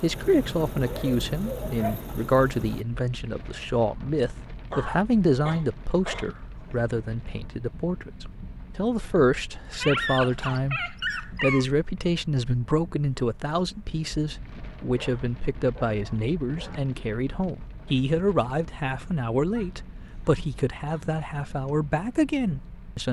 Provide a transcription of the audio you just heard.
His critics often accuse him, in regard to the invention of the Shaw myth, of having designed a poster rather than painted a portrait. "Tell the first," said Father Time, "that his reputation has been broken into 1,000 pieces, which have been picked up by his neighbors and carried home. He had arrived half an hour late, but he could have that half hour back again.